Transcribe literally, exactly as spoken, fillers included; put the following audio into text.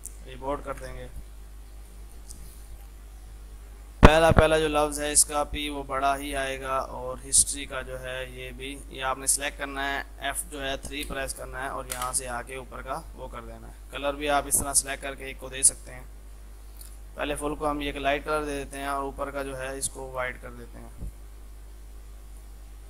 Report कर देंगे। पहला पहला जो लफ्ज़ है इसका पी वो बड़ा ही आएगा, और हिस्ट्री का जो है ये भी, ये आपने सेलेक्ट करना है, एफ जो है थ्री प्रेस करना है और यहाँ से आके ऊपर का वो कर देना है। कलर भी आप इस तरह सेलेक्ट करके एक को दे सकते हैं। पहले फुल को हम ये लाइट कलर दे देते हैं और ऊपर का जो है इसको वाइट कर देते हैं।